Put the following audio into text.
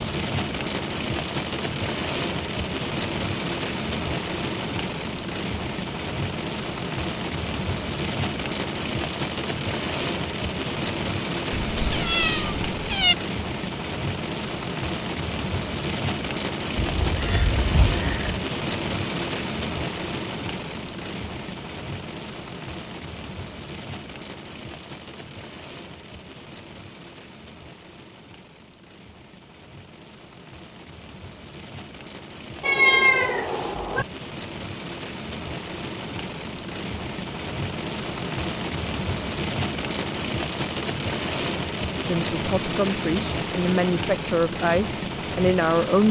Of hot countries in the manufacture of ice and in our own